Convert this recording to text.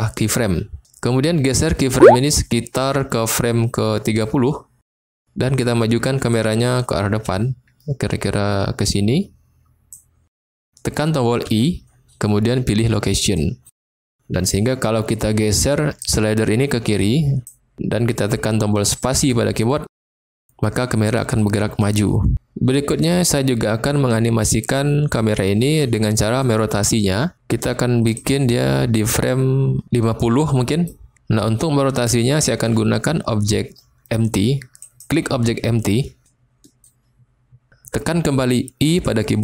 keyframe. Kemudian geser keyframe ini sekitar ke frame ke-30 dan kita majukan kameranya ke arah depan, kira-kira ke sini. Tekan tombol I, kemudian pilih location. Dan sehingga kalau kita geser slider ini ke kiri dan kita tekan tombol spasi pada keyboard, maka kamera akan bergerak maju. Berikutnya saya juga akan menganimasikan kamera ini dengan cara merotasinya. Kita akan bikin dia di frame 50 mungkin. Nah, untuk merotasinya saya akan gunakan objek empty. Klik objek empty. Tekan kembali I pada keyboard.